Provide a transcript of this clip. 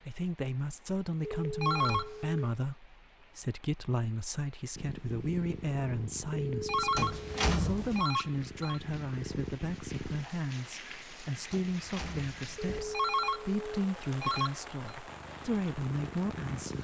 "I think they must certainly come tomorrow, grandmother," said Kit, laying aside his cat with a weary air and sighing as he spoke. So the Marchioness dried her eyes with the backs of her hands, and stealing softly up the steps, peeped in through the glass door. Mr. Raybone made no answer,